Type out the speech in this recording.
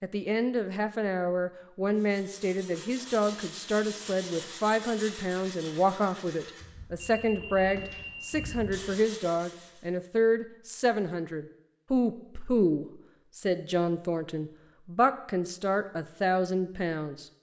At the end of half an hour, one man stated that his dog could start a sled with 500 pounds and walk off with it. A second bragged 600 for his dog, and a third 700. "Pooh, pooh," said John Thornton. "Buck can start 1,000 pounds.